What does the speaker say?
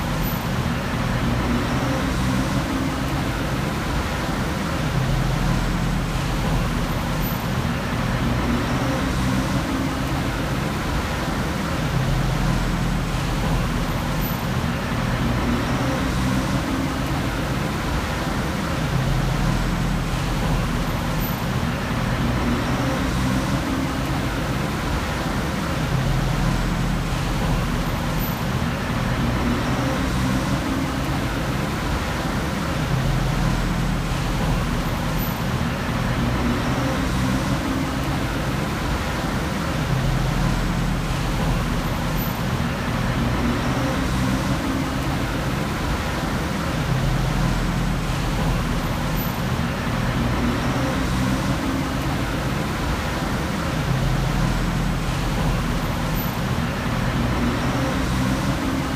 (no speech)